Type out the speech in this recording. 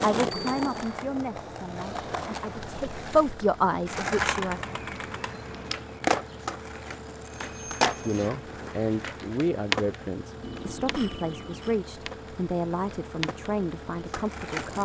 I will climb up into your nest, Sunlight, and I will take both your eyes of which you are. You know, and we are great friends. The stopping place was reached, and they alighted from the train to find a comfortable car.